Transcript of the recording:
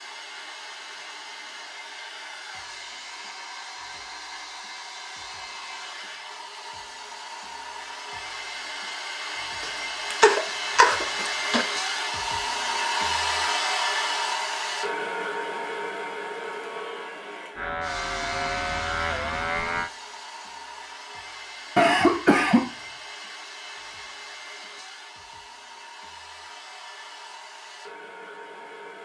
(no speech)